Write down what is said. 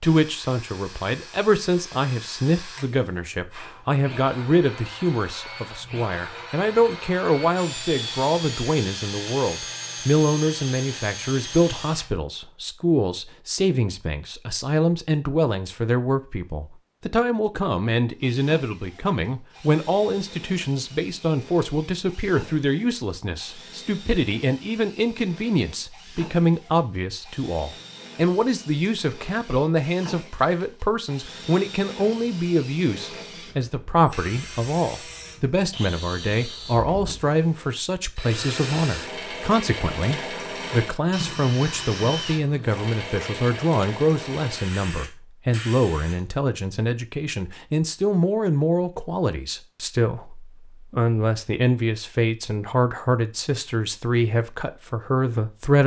To which Sancho replied, "Ever since I have sniffed the governorship, I have got rid of the humorous of a squire, and I don't care a wild fig for all the duennas in the world. Mill owners and manufacturers build hospitals, schools, savings banks, asylums, and dwellings for their workpeople. The time will come, and is inevitably coming, when all institutions based on force will disappear through their uselessness, stupidity, and even inconvenience, becoming obvious to all. And what is the use of capital in the hands of private persons when it can only be of use as the property of all? The best men of our day are all striving for such places of honor. Consequently, the class from which the wealthy and the government officials are drawn grows less in number, and lower in intelligence and education, and still more in moral qualities. Still, unless the envious fates and hard-hearted sisters three have cut for her the thread